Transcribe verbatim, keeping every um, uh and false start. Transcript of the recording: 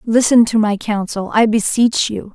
Listen to my counsel, I beseech you.